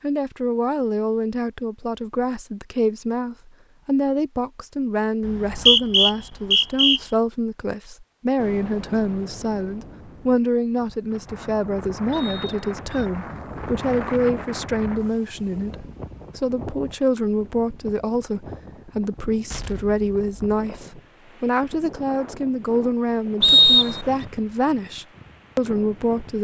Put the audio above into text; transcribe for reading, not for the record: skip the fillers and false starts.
and after a while they all went out to a plot of grass at the cave's mouth, and there they boxed and ran and wrestled and laughed till the stones fell from the cliffs. Mary in her turn was silent, wondering not at Mr. Fairbrother's manner but at his tone, which had a grave restrained emotion in it. So the poor children were brought to the altar, and the priest stood ready with his knife, when out of the clouds came the golden ram and took Lars back and vanished. The children were brought to the